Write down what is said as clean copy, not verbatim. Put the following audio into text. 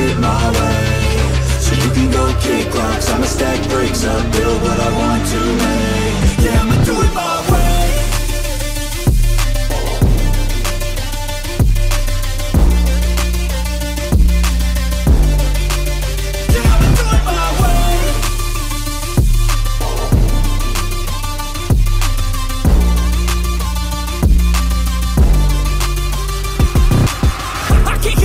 my way, so you can go kick rocks. I'ma stack bricks up, build what I want to make. Yeah, I'ma do it my way.